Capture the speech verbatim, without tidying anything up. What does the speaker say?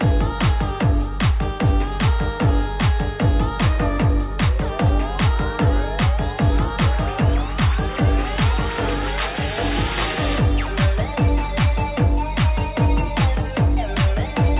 (no speech)